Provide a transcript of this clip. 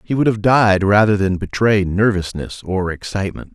He would have died rather than betray nervousness or excitement.